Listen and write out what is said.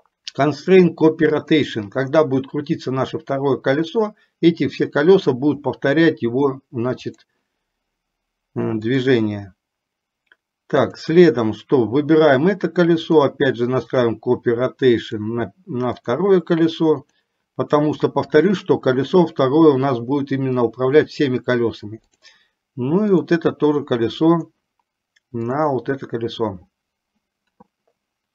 Constraint Copy Rotation. Когда будет крутиться наше второе колесо, эти все колеса будут повторять его, значит, движение. Так, следом что? Выбираем это колесо, опять же настраиваем Copy Rotation на второе колесо, потому что, повторюсь, что колесо второе у нас будет именно управлять всеми колесами. Ну и вот это тоже колесо на вот это колесо.